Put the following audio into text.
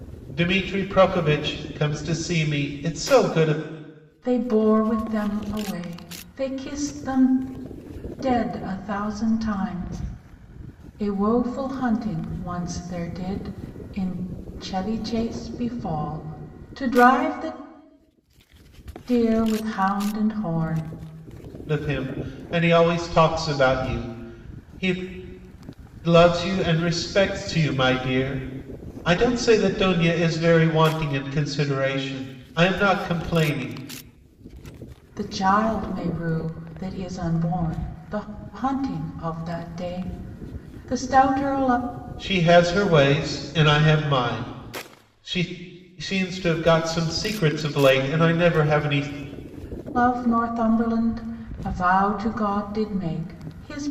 Dmitri Prokofitch comes to see me. It's so good of... They bore with them away. They kissed them dead 1,000 times. A woeful hunting once there did in Chevy Chase befall, to drive the deer with hound and horn. Of him, and he always talks about you. He loves you and respects you, my dear. I don't say that Donia is very wanting in consideration. I am not complaining. The child may rue that is unborn, the hunting of that day. The stout Earl up. She has her ways, and I have mine. She seems to have got some secrets of late, and I never have any. Love Northumberland a vow to God did make. His